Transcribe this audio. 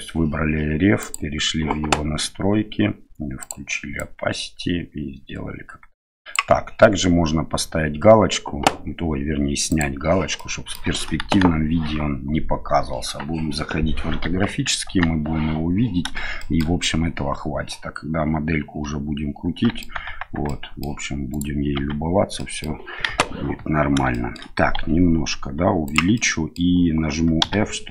Выбрали реф, перешли в его настройки, включили opacity и сделали как-то. Так, также можно поставить галочку, вернее снять галочку, чтобы в перспективном виде он не показывался. Будем заходить в ортографический, мы будем его видеть, и в общем этого хватит. А когда модельку уже будем крутить, вот, в общем будем ей любоваться, все будет нормально. Так, немножко, да, увеличу и нажму F,